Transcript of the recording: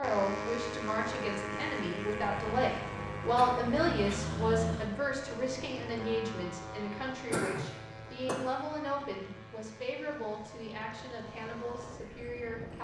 wished to march against the enemy without delay, while Emilius was adverse to risking an engagement in a country which, being level and open, was favorable to the action of Hannibal's superior